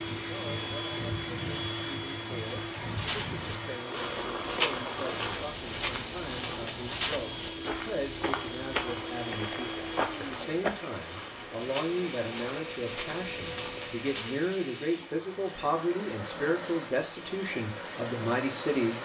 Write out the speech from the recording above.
Well, when I was looking through the report, the teacher said that his son started talking sometimes about being slow because he could now just having with people. At the same time, a longing that amounted to a passion to get nearer the great physical poverty and spiritual destitution of the mighty city